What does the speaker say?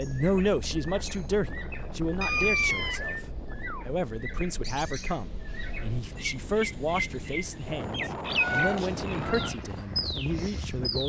No, she is much too dirty. She will not dare to show herself." However, the Prince would have her come, and she first washed her face and hands, and then went in and curtsied to him when he reached her the golden